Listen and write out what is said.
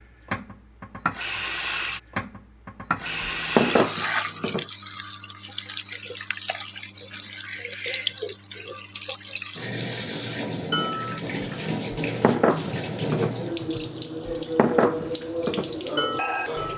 (no speech)